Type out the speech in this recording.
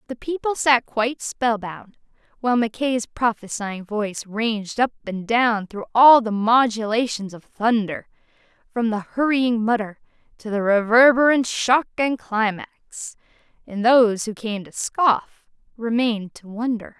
The people sat quite spellbound, while Mackay's prophesying voice ranged up and down through all the modulations of thunder, from the hurrying mutter to the reverberant shock and climax, and those who came to scoff remained to wonder.